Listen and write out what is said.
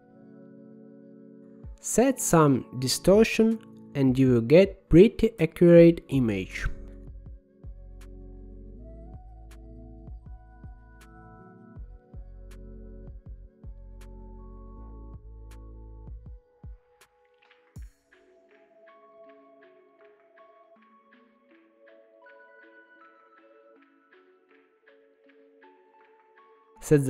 Set some distortion and you will get pretty accurate image. Set